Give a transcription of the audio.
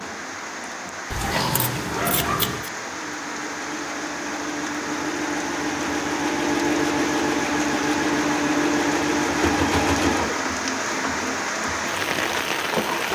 (no speech)